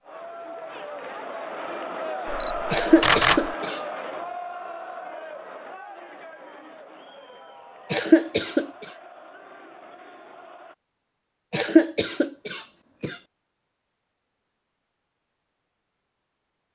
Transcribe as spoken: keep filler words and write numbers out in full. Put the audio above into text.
(no speech)